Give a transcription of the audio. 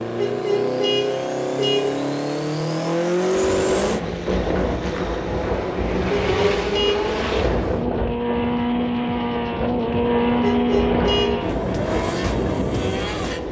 (no speech)